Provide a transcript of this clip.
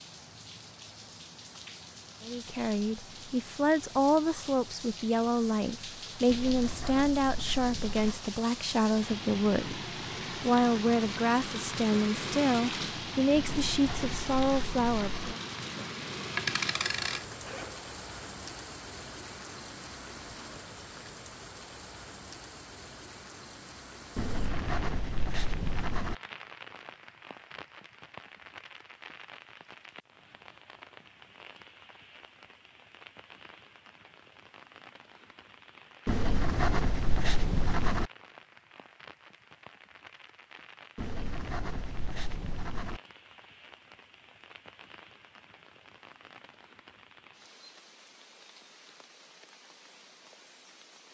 Ready carried, he floods all the slopes with yellow light, making them stand out sharp against the black shadows of the wood; while where the grass is standing still, he makes the sheets of sorrel flower pour through it.